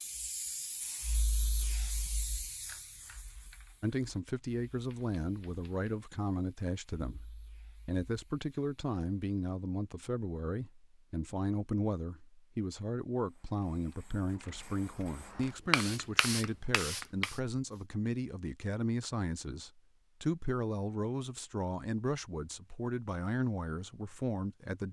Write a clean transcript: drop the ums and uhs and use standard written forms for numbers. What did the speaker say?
renting some 50 acres of land with a right of common attached to them. And at this particular time, being now the month of February and fine open weather, he was hard at work plowing and preparing for spring corn. The experiments which were made at Paris in the presence of a committee of the Academy of Sciences, 2 parallel rows of straw and brushwood supported by iron wires were formed at the